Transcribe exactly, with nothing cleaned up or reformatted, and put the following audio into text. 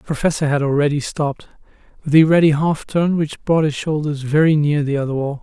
The professor had already stopped, with a ready half-turn which brought his shoulders very near the other wall.